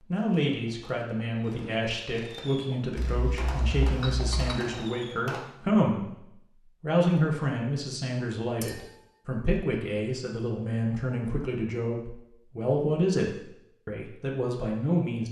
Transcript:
"Now, ladies," cried the man with the ash stick, looking into the coach and shaking Mrs. Sanders to wake her. "Whom?" Rousing her friend, Mrs. Sanders lighted. "From Pickwick, eh?" said the little man, turning quickly to Job. "Well, what is it?" Great, that was by no means